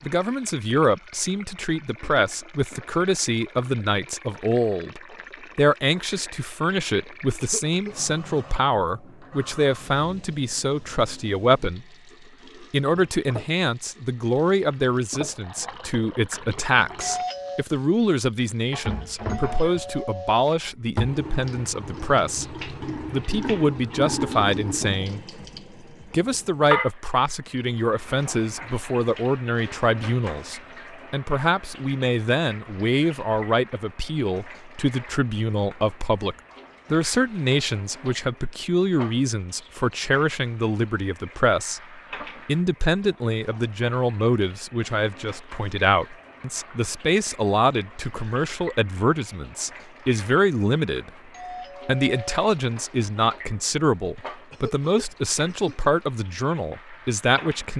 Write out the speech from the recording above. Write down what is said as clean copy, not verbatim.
The governments of Europe seem to treat the press with the courtesy of the knights of old. They are anxious to furnish it with the same central power which they have found to be so trusty a weapon, in order to enhance the glory of their resistance to its attacks. If the rulers of these nations proposed to abolish the independence of the press, the people would be justified in saying, "Give us the right of prosecuting your offenses before the ordinary tribunals, and perhaps we may then waive our right of appeal to the tribunal of public." There are certain nations which have peculiar reasons for cherishing the liberty of the press, independently of the general motives which I have just pointed out. The space allotted to commercial advertisements is very limited, and the intelligence is not considerable, but the most essential part of the journal is that which